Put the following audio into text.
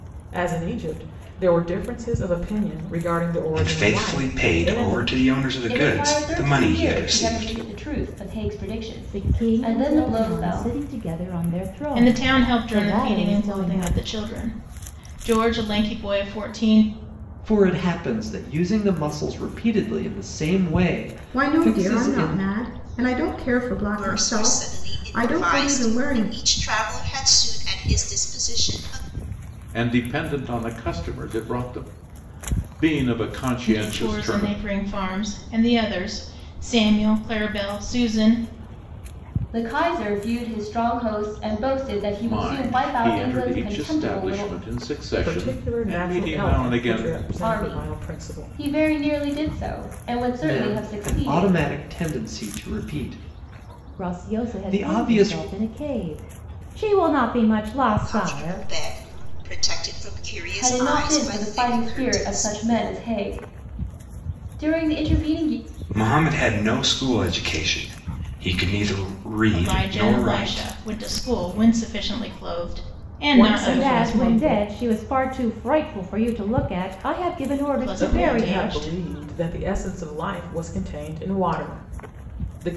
As in Egypt, there were differences of opinion regarding the origin of life. Faithfully paid over to the owners of the goods the money he had received. Never knew the truth of Hague's predictions. The king and then the blow fell. Sitting together on their throne. And the town helped during the feeding and clothing of the children. George, a lanky boy of 14. For it happens that using the muscles repeatedly in the same way. Why no, dear, I'm not mad, and I don't care for black myself. I don't believe in wearing. Each traveler had soon at his disposition. And dependent on the customers it brought them. Being of a conscientious turn. Neighboring farms, and the others, Samuel, Clarabelle, Susan. The Kaiser viewed his strong host and boasted that he would soon wipe out England's contemptible little in succession, and meeting now and again army. He very nearly did so, and would certainly have succeeded. An automatic tendency to repeat. Graciosa has hidden herself in a cave. She will not be much lost, sire. Protected from curious had it not been for the fighting spirit of such men as Hague. During the intervening years, Muhammad had no school education. He could neither read nor write. Elisha went to school when sufficiently clothed, and not that when dead she was far too frightful for you to look at. I have given orders to bury her. Believed that the essence of life was contained in water.